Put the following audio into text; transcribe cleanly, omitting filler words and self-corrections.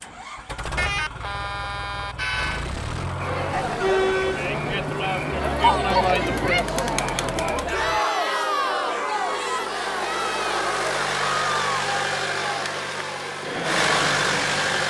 (no speech)